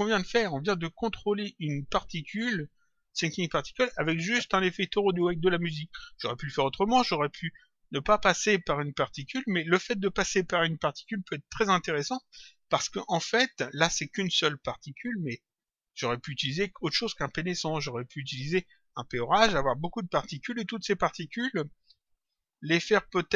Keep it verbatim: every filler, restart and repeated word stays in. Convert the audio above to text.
qu'on vient de faire, on vient de contrôler une particule, Thinking Particle, avec juste un effet toroidal avec de la musique. J'aurais pu le faire autrement, j'aurais pu ne pas passer par une particule, mais le fait de passer par une particule peut être très intéressant, parce que en fait, là c'est qu'une seule particule, mais j'aurais pu utiliser autre chose qu'un pénétrant, j'aurais pu utiliser un péorage, avoir beaucoup de particules, et toutes ces particules, les faire peut-être